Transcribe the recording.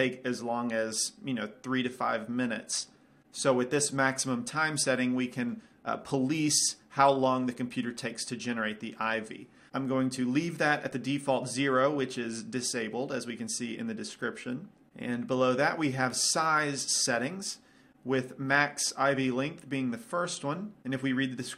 take as long as 3 to 5 minutes. So with this maximum time setting, we can police how long the computer takes to generate the IV. I'm going to leave that at the default 0, which is disabled, as we can see in the description. And below that we have size settings, with max IV length being the first one. And if we read the